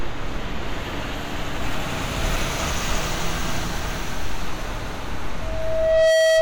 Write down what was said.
(no speech)